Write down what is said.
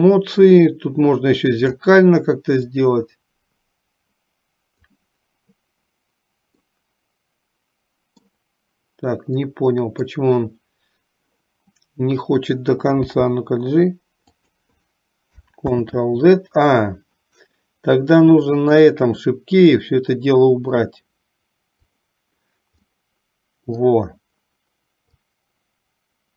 эмоции. Тут можно еще зеркально как-то сделать. Так, не понял, почему он не хочет до конца. Ну-ка, G. Ctrl-Z. Тогда нужно на этом шипке все это дело убрать. Во.